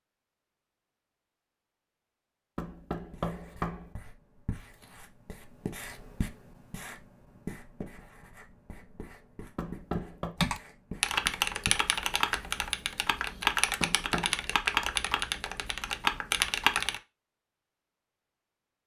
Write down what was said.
(no speech)